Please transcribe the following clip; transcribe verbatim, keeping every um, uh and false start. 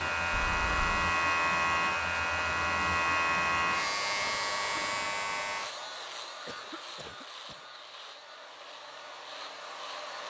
(no speech)